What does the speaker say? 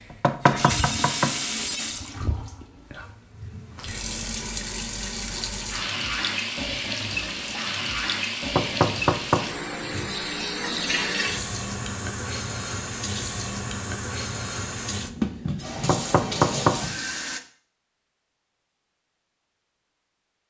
(no speech)